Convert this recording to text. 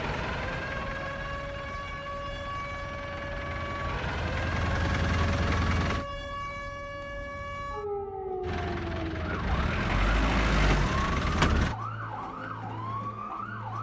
(no speech)